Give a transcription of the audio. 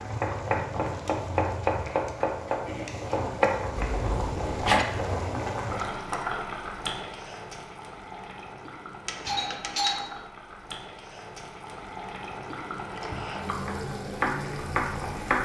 (no speech)